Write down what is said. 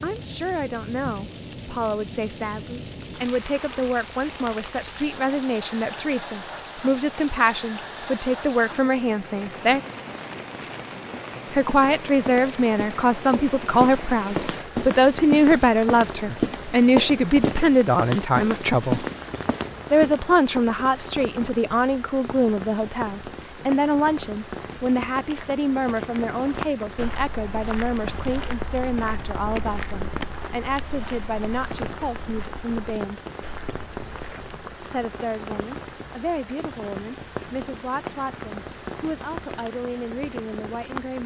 I'm sure I don't know, Paula would say sadly, and would take up the work once more with such sweet resignation that Teresa, moved with compassion, would take the work from her hand, saying, "There." Her quiet, reserved manner caused some people to call her proud, but those who knew her better loved her, and knew she could be depended on in time of trouble. There was a plunge from the hot street into the awning cool gloom of the hotel, and then a luncheon, when the happy steady murmur from their own table seemed echoed by the murmurs, clink and stir and laughter all about them, and accented by the not too close music from the band. Said a third woman, a very beautiful woman, Mrs. Watts Watson, who was also idling and reading in the white and gray